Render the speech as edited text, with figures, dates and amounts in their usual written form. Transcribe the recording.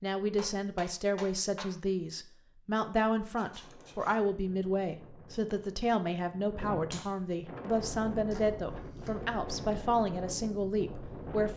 Now we descend by stairways such as these. Mount thou in front, for I will be midway, so that the tail may have no power to harm thee. Above San Benedetto, from Alps by falling at a single leap, where